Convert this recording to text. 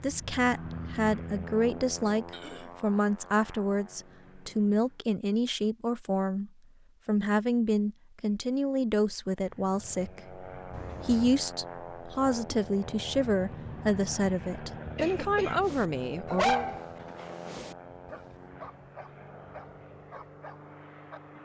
This cat had a great dislike for months afterwards to milk in any shape or form, from having been continually dosed with it while sick. He used positively to shiver at the sight of it. Then climb over me, or